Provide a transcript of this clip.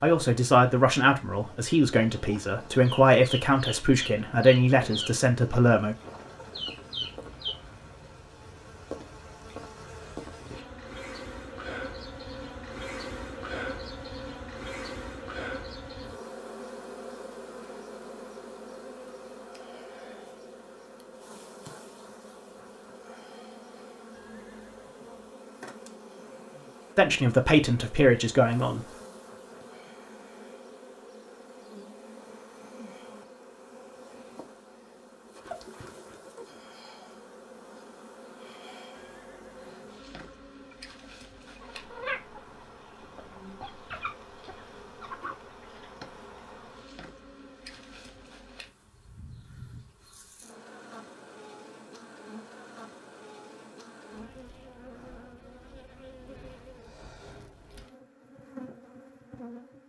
I also desired the Russian admiral, as he was going to Pisa, to inquire if the Countess Pushkin had any letters to send to Palermo. Extension of the patent of peerage is going on.